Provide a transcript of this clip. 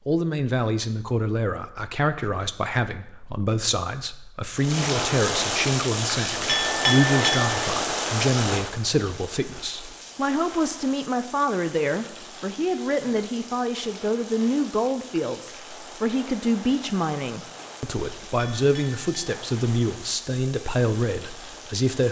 All the main valleys in the Cordillera are characterized by having, on both sides, a fringe or terrace of shingle and sand, rudely stratified and generally of considerable thickness. My hope was to meet my father there, for he had written that he thought he should go to the new gold fields, for he could do beach mining. To it by observing the footsteps of the mules stained a pale red, as if their